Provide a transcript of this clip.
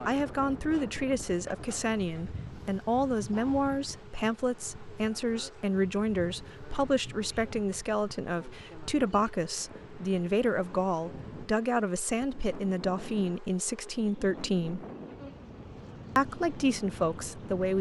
I have gone through the treatises of Cassanion, and all those memoirs, pamphlets, answers, and rejoinders published respecting the skeleton of Teutobochus, the invader of Gaul, dug out of a sand pit in the Dauphiné in 1613. Act like decent folks, the way we